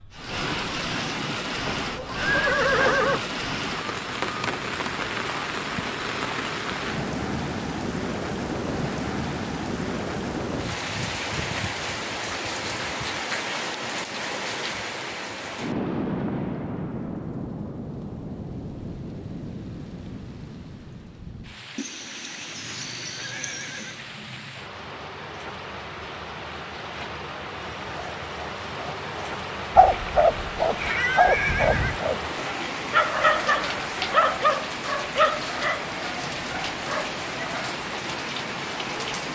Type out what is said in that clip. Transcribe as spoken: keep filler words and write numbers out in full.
(no speech)